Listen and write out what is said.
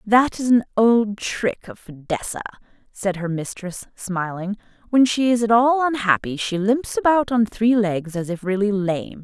"That is an old trick of Fidessa," said her mistress, smiling. "When she is at all unhappy, she limps about on 3 legs as if really lame,